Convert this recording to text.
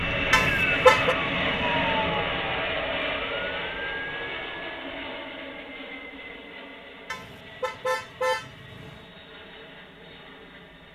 (no speech)